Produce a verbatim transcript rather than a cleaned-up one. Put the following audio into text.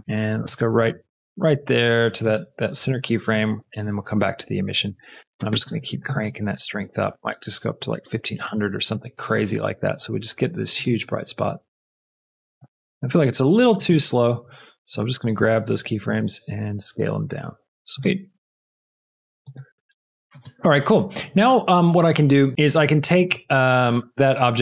And let's go right right there to that, that center keyframe, and then we'll come back to the emission. I'm just going to keep cranking that strength up. Might just go up to like fifteen hundred or something crazy like that. So we just get this huge bright spot. I feel like it's a little too slow. So I'm just going to grab those keyframes and scale them down. Sweet. All right, cool. Now um, what I can do is I can take um, that object